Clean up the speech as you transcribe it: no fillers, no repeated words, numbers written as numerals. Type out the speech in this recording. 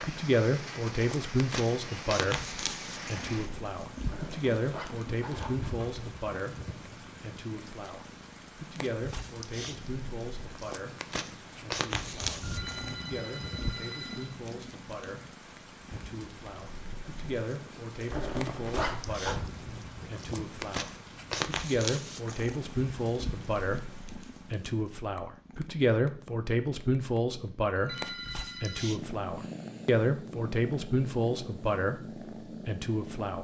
Put together 4 tablespoonfuls of butter and 2 of flour. Put together 4 tablespoonfuls of butter and 2 of flour. Put together 4 tablespoonfuls of butter and 2 of flour. Put together 4 tablespoonfuls of butter and 2 of flour. Put together 4 tablespoonfuls of butter and 2 of flour. Put together 4 tablespoonfuls of butter and 2 of flour. Put together 4 tablespoonfuls of butter and 2 of flour. Together 4 tablespoonfuls of butter and 2 of flour.